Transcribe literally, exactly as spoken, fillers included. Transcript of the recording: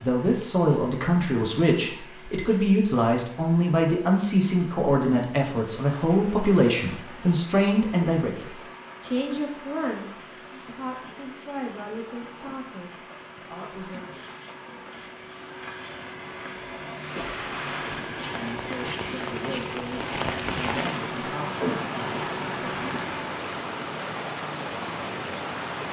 Though this soil of the country was rich, it could be utilized only by the unceasing coordinate efforts of a whole population, constrained and directed. Change of front. Apartment driver a little startled. Officer. Channel four, step away, please. Abandoned house next time.